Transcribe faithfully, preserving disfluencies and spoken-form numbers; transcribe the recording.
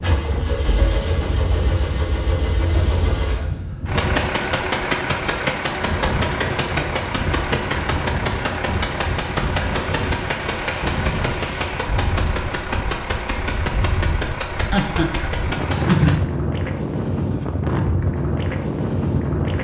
(no speech)